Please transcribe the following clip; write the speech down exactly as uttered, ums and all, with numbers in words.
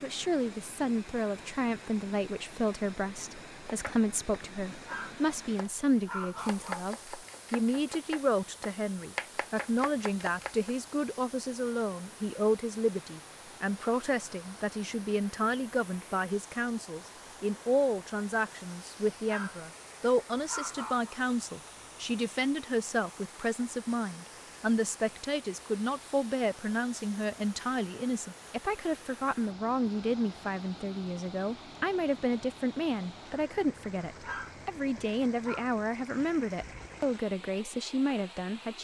But surely the sudden thrill of triumph and delight which filled her breast, as Clement spoke to her, must be in some degree akin to love. He immediately wrote to Henry, acknowledging that to his good offices alone he owed his liberty, and protesting that he should be entirely governed by his counsels in all transactions with the Emperor. Though unassisted by counsel, she defended herself with presence of mind, and the spectators could not forbear pronouncing her entirely innocent. If I could have forgotten the wrong you did me five and thirty years ago, I might have been a different man, but I couldn't forget it. Every day and every hour I have remembered it. So good a grace as she might have done had she